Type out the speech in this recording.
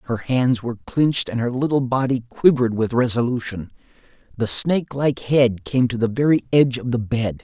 Her hands were clenched and her little body quivered with resolution. The snake-like head came to the very edge of the bed.